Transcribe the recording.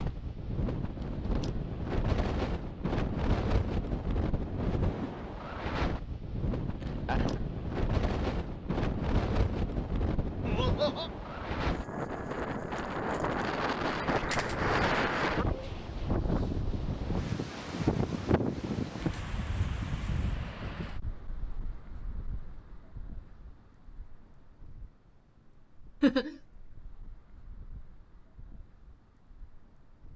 Ah,